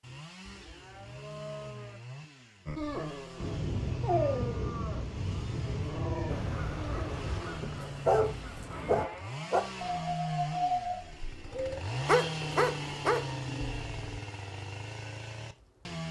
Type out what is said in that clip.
(no speech)